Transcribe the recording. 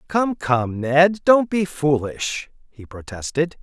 Come, Ned, don't be foolish, he protested.